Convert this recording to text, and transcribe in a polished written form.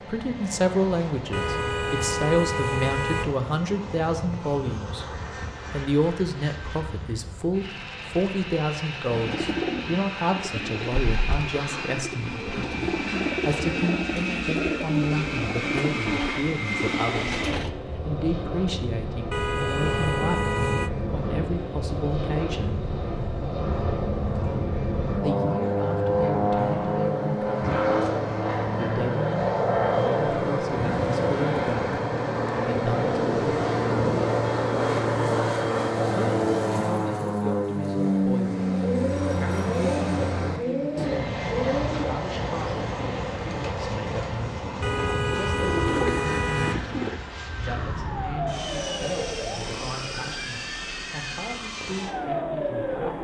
Printed in several languages, its sales have mounted to 100,000 volumes, and the author's net profit is full $40,000. Do not have such a low and unjust estimate, as to think anything on nothing but hurting the feelings of others, and depreciating American life on every possible occasion. The year after their return to their own country, the devil never thought about his putting back, and none to the